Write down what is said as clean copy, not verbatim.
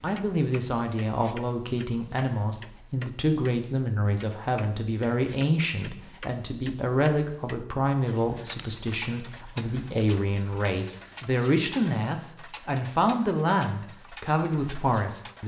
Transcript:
I believe this idea of locating animals in the two great luminaries of heaven to be very ancient and to be a relic of a primeval superstition of the Aryan race. They reached the nest and found the land covered with forest.